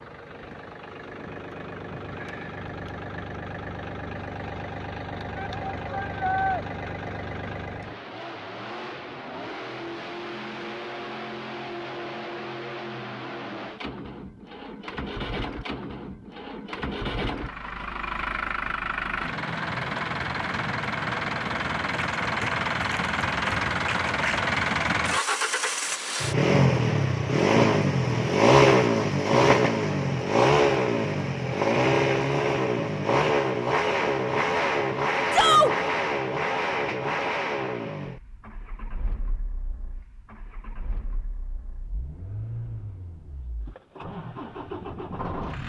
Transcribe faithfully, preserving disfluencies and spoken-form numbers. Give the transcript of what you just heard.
(no speech)